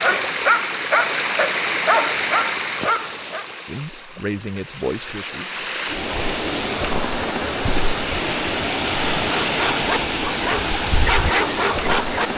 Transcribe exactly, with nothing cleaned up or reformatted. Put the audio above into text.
Raising its voice to a shriek.